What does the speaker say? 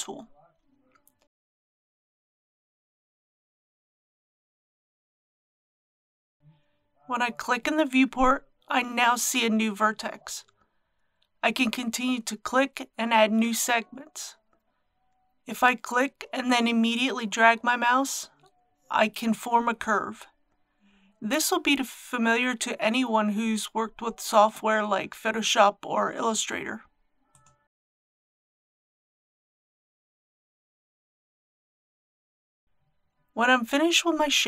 tool. When I click in the viewport, I now see a new vertex. I can continue to click and add new segments. If I click and then immediately drag my mouse, I can form a curve. This will be familiar to anyone who's worked with software like Photoshop or Illustrator. When I'm finished with my shape,